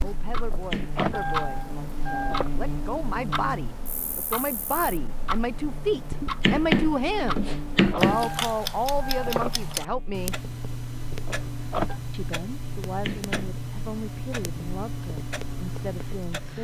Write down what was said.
Oh, peddler boy, let go my body. Let go my body, and my 2 feet, and my 2 hands, or I'll call all the other monkeys to help me. She been, the wise woman would have only pitied and loved her, instead of feeling sick.